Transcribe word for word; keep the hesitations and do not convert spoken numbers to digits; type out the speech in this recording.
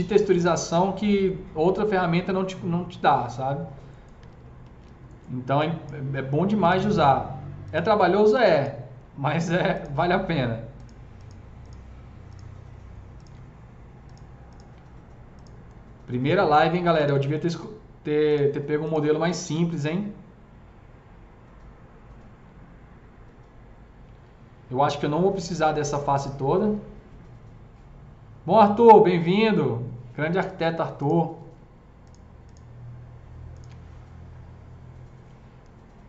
texturização que outra ferramenta não te, não te dá, sabe? Então é, é bom demais de usar. É trabalhoso? É, mas é, vale a pena. Primeira live, hein, galera? Eu devia ter, ter, ter pego um modelo mais simples, hein? Eu acho que eu não vou precisar dessa face toda. Bom, Arthur, bem-vindo. Grande arquiteto, Arthur.